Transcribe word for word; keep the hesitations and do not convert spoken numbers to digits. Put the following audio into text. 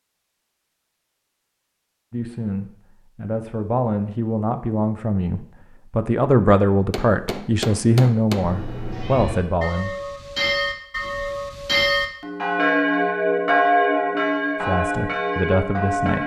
you soon. And as for Balin, he will not be long from you. But the other brother will depart. Ye shall see him no more. Well, said Balin. Fasted, the death of this knight.